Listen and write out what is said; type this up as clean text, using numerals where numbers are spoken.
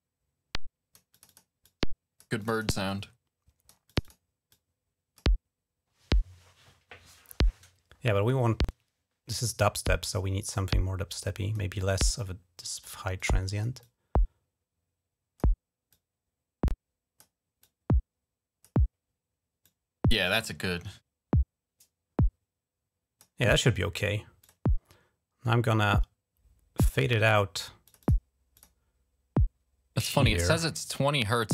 Good bird sound. Yeah, but we want... This is dubstep, so we need something more dubsteppy, maybe less of this high transient. Yeah, that's a good. Yeah, that should be okay. I'm gonna fade it out. That's funny. It says it's 20 Hertz.